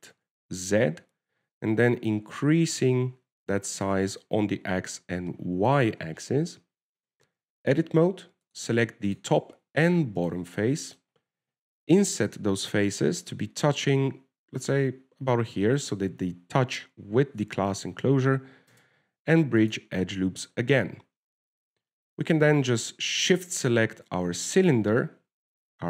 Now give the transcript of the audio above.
Z, and then increasing that size on the X and Y axis. Edit mode, select the top and bottom face, inset those faces to be touching, let's say about here, so that they touch with the class enclosure, and bridge edge loops again. We can then just shift select our cylinder,